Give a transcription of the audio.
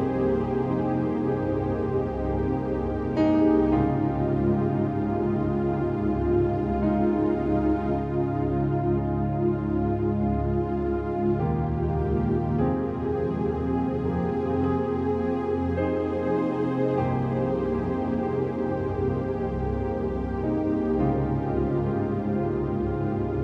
(no speech)